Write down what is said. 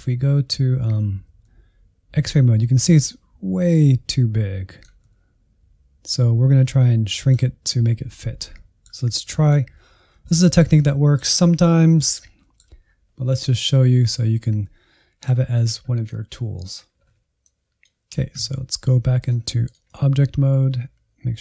if we go to X-ray mode, you can see it's way too big. So we're going to try and shrink it to make it fit. So let's try. This is a technique that works sometimes, but let's just show you so you can have it as one of your tools. Okay, so let's go back into object mode